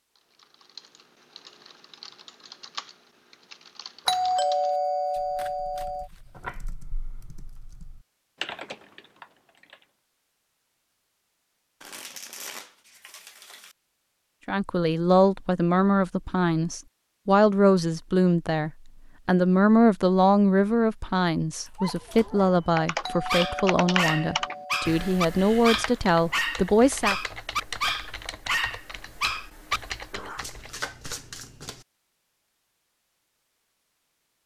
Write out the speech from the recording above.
Tranquilly lulled by the murmur of the pines, wild roses bloomed there, and the murmur of the long river of pines was a fit lullaby for faithful Onawandah. Jude he had no words to tell. The boys sat.